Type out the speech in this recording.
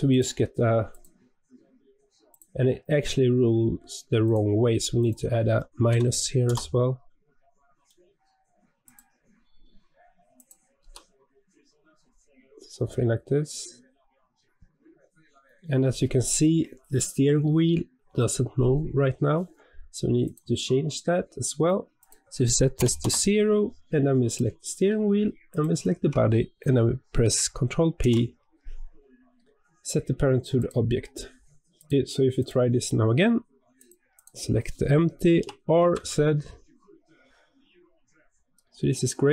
So we just get and it actually rules the wrong way, so we need to add a minus here as well. Something like this. And as you can see, the steering wheel doesn't move right now, so we need to change that as well. So we set this to 0, and then we select the steering wheel, and we select the body, and then we press Ctrl P, set the parent to the object. So if you try this now again, select the empty RZ. So this is great.